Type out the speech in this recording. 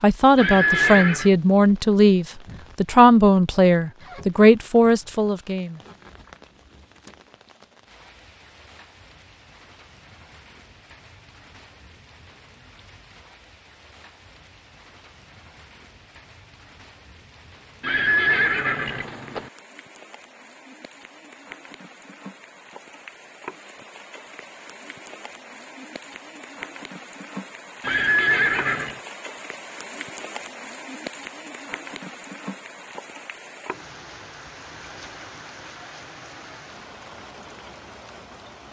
I thought about the friends he had mourned to leave, the trombone player, the great forest full of game.